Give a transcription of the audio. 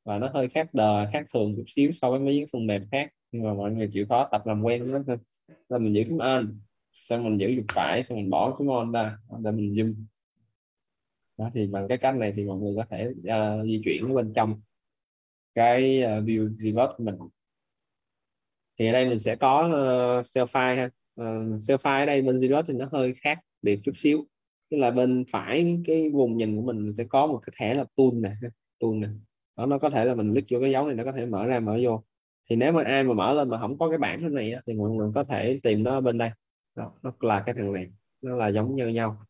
và nó hơi khác đời khác thường chút xíu so với mấy cái phần mềm khác, nhưng mà mọi người chịu khó tập làm quen với nó thôi. Rồi mình giữ Command, xong mình giữ chuột phải, xong mình bỏ cái mon ra để mình zoom. Đó, thì bằng cái cách này thì mọi người có thể di chuyển ở bên trong cái view reverse của mình. Thì ở đây mình sẽ có cell file ha. Cell file ở đây bên reverse thì nó hơi khác biệt chút xíu, tức là bên phải cái vùng nhìn của mình sẽ có một cái thẻ là tool nè, tool nè. Đó, nó có thể là mình click vô cái dấu này, nó có thể mở ra mở vô. Thì nếu mà ai mà mở lên mà không có cái bảng này á, thì mọi người có thể tìm nó ở bên đây. Đó, nó là cái thằng này, nó là giống như nhau.